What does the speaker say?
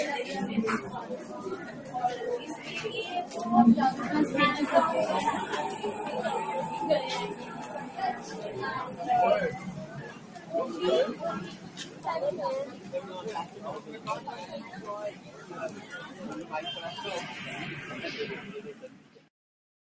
(no speech)